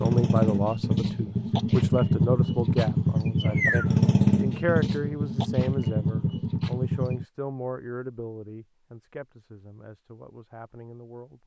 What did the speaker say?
only by the loss of a tooth, which left a noticeable gap on one side of his head. In character, he was the same as ever, only showing still more irritability and skepticism as to what was happening in the world.